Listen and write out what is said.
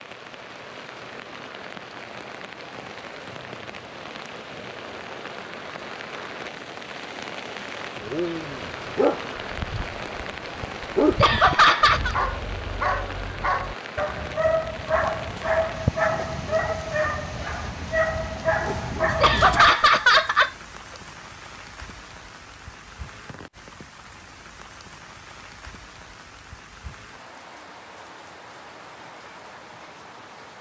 (no speech)